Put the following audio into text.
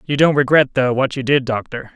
You don't regret, though, what you did, Doctor?